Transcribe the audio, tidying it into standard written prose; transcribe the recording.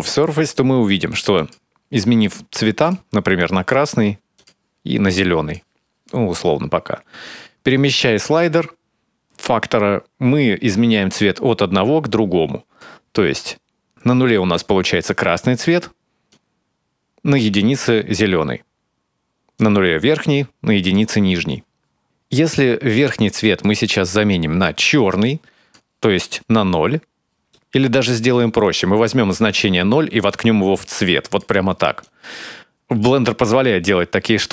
в Surface, то мы увидим, что изменив цвета, например, на красный и на зеленый, ну, условно пока, перемещая слайдер фактора, мы изменяем цвет от одного к другому. То есть на нуле у нас получается красный цвет, на единице зеленый. На нуле верхний, на единице нижний. Если верхний цвет мы сейчас заменим на черный, то есть на 0, или даже сделаем проще, мы возьмем значение 0 и воткнем его в цвет, вот прямо так. Blender позволяет делать такие штуки.